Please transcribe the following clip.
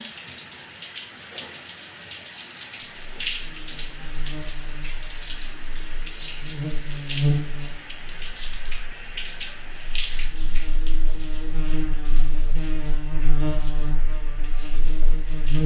(no speech)